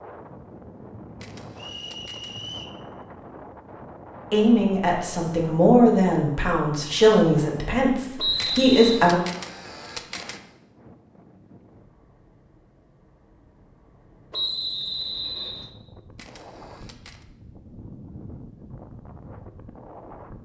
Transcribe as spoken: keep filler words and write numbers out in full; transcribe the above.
Aiming at something more than pounds, shillings, and pence, he is ever